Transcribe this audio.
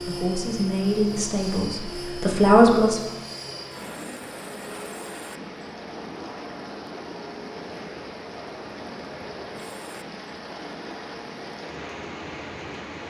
The horses neighed in the stables, the flowers blossomed.